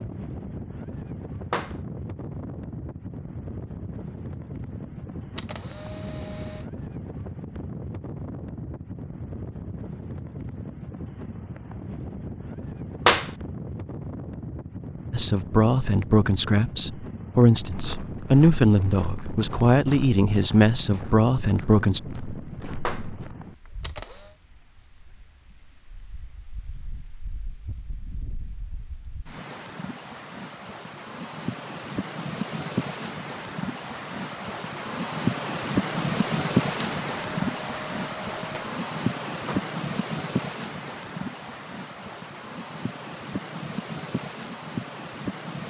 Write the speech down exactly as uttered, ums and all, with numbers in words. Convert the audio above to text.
Of broth and broken scraps. For instance, a Newfoundland dog was quietly eating his mess of broth and broken scraps.